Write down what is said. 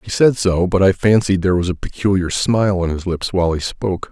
He said so, but I fancied there was a peculiar smile on his lips while he spoke.